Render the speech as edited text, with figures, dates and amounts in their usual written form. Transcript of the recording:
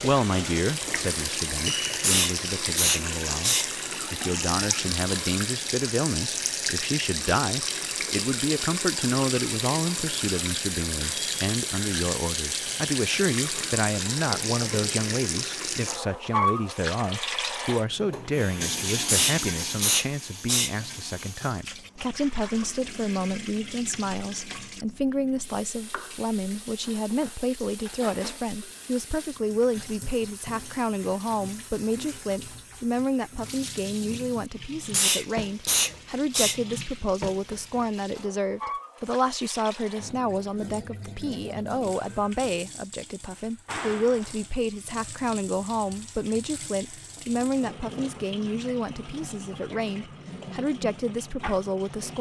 "Well, my dear," said Mr. Bennet, when Elizabeth had read the note aloud, "if your daughter should have a dangerous fit of illness, if she should die, it would be a comfort to know that it was all in pursuit of Mr. Bingley, and under your orders." "I do assure you that I am not one of those young ladies, if such young ladies there are, who are so daring as to risk their happiness on the chance of being asked a second time." Captain Puffin stood for a moment wreathed in smiles, and fingering the slice of lemon which he had meant playfully to throw at his friend. He was perfectly willing to be paid his half-crown and go home, but Major Flint, remembering that Puffin's game usually went to pieces if it rained, had rejected this proposal with the scorn that it deserved. "But the last you saw of her just now was on the deck of the P&O at Bombay," objected Puffin. He was willing to be paid his half-crown and go home, but Major Flint, remembering that Puffin's game usually went to pieces if it rained, had rejected this proposal with the scorn